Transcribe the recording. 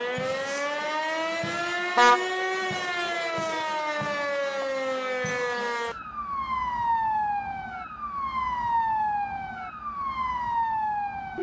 (no speech)